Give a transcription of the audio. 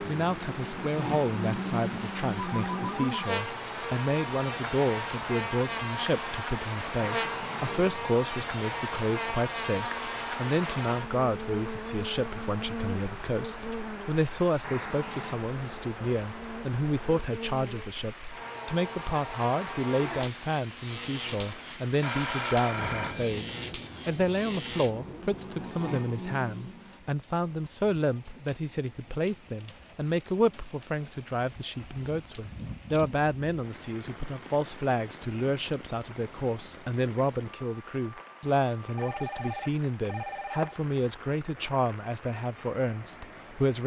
We now cut a square hole in that side of the trunk next to the seashore, and made one of the doors that we had brought from the ship to fit in space. Our first course was to make the cove quite safe, and then to mount guard where we could see a ship if one should come near the coast. When they saw us, they spoke to someone who stood near, and whom we thought had charge of the ship. To make the path hard, we laid down sand from the seashore, and then beat it down with our spades. As they lay on the floor, Fritz took some of them in his hand, and found them so limp that he said he could plait them, and make a whip for Frank to drive the sheep and goats with. There are bad men on the seas who put up false flags to lure ships out of their course, and then rob and kill the crew. Lands and what was to be seen in them had for me as great a charm as they have for Ernst, who has